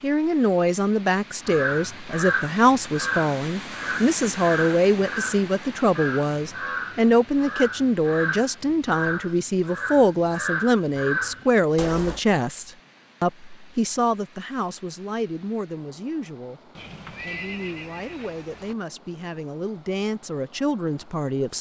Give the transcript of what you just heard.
Hearing a noise on the back stairs, as if the house was falling, Mrs. Hardaway went to see what the trouble was, and opened the kitchen door just in time to receive a full glass of lemonade squarely on the chest. He saw that the house was lighted more than was usual, and he knew right away that they must be having a little dance or a children's party of